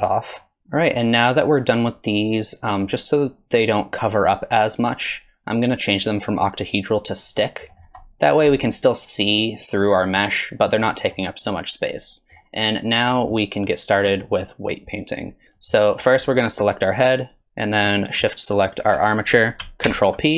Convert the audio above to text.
off. All right, and now that we're done with these, just so that they don't cover up as much, I'm going to change them from octahedral to stick. That way we can still see through our mesh, but they're not taking up so much space. And now we can get started with weight painting. So first we're going to select our head, and then shift select our armature, Control P.